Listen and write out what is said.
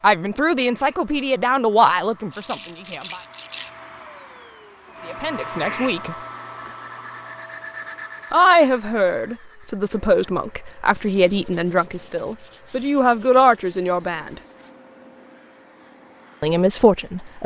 I've been through the encyclopedia down to Y looking for something you can't buy. The appendix next week. I have heard, said the supposed monk, after he had eaten and drunk his fill, that you have good archers in your band. A misfortune.